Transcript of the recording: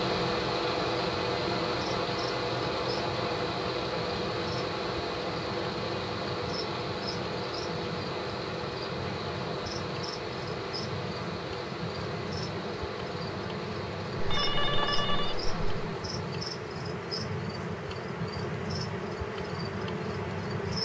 (no speech)